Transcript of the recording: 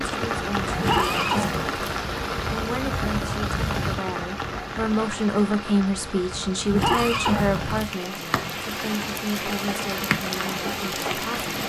when it came to taking the battle, her emotion overcame her speech, and she retired to her apartment to think of things as much as possible.